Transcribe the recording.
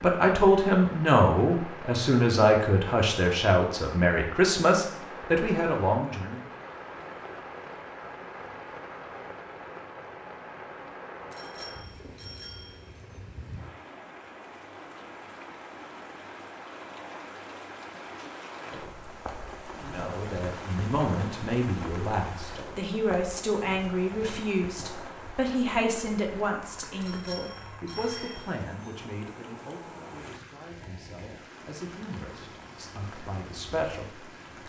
But I told him no, as soon as I could hush their shouts of "Merry Christmas," that we had a long journey. Know that any moment may be your last. The hero, still angry, refused, but he hastened at once to Ingeborg. It was the plan which made that he ultimately described himself as a humorist, sunk by the special.